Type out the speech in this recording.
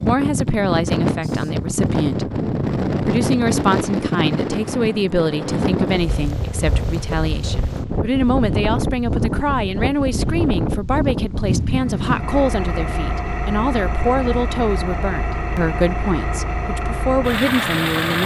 More has a paralyzing effect on the recipient, producing a response in kind that takes away the ability to think of anything except retaliation. But in a moment, they all sprang up with a cry and ran away screaming, for Barbaik had placed pans of hot coals under their feet, and all their poor little toes were burnt. Her good points, which before were hidden from you in the